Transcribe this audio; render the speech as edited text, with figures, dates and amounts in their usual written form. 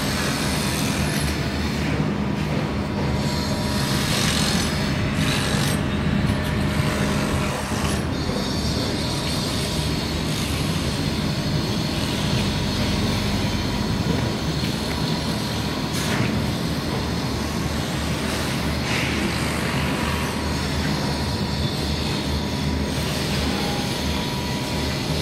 (no speech)